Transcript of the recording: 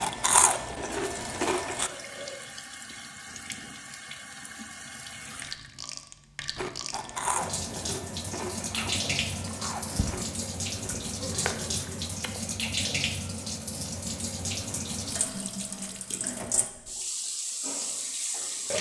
(no speech)